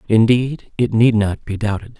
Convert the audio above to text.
Indeed, it need not be doubted.